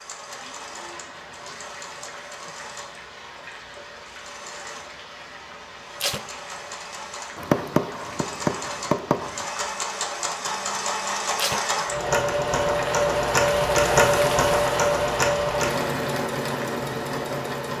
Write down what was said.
(no speech)